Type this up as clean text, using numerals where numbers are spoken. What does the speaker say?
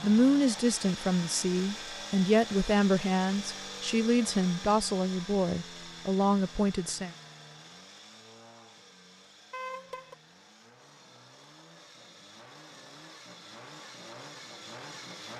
The moon is distant from the sea, and yet with amber hands she leads him, docile as a boy, along a pointed sand.